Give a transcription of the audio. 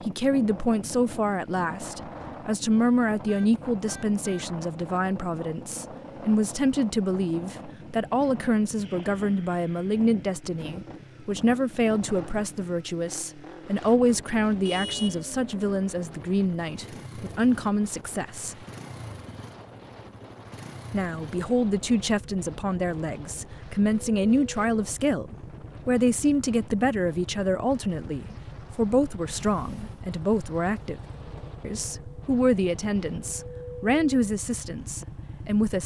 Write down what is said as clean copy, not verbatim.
He carried the point so far at last as to murmur at the unequal dispensations of divine providence, and was tempted to believe that all occurrences were governed by a malignant destiny, which never failed to oppress the virtuous, and always crowned the actions of such villains as the Green Knight with uncommon success. Now, behold the two chieftains upon their legs, commencing a new trial of skill, where they seemed to get the better of each other alternately, for both were strong, and both were active. Who were the attendants, ran to his assistance, and with a